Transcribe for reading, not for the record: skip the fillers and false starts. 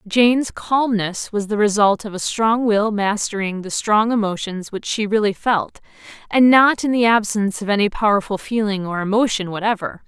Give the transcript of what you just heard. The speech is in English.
Jane's calmness was the result of a strong will mastering the strong emotions which she really felt, and not in the absence of any powerful feeling or emotion whatever.